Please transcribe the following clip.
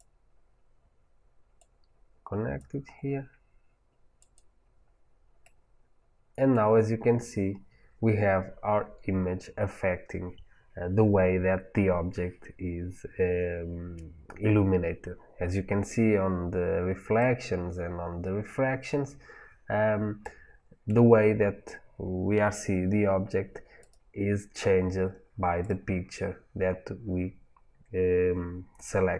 connect it here, and now as you can see we have our image affecting the way that the object is illuminated. As you can see on the reflections and on the refractions, the way that we are seeing the object is changed by the picture that we select.